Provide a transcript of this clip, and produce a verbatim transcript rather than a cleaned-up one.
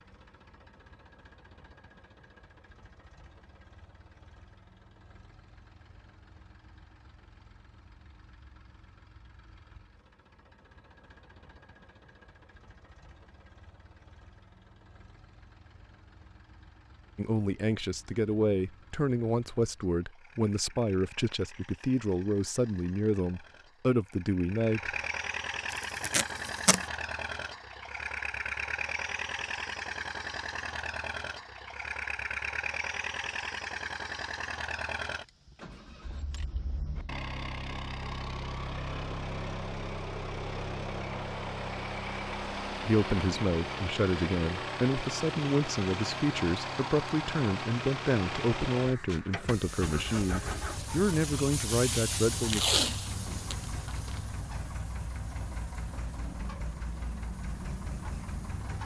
Only anxious to get away, turning once westward, when the spire of Chichester Cathedral rose suddenly near them, out of the dewy night. He opened his mouth and shut it again, and with a sudden wincing of his features, abruptly turned and bent down to open the lantern in front of her machine. "You're never going to ride that dreadful machine."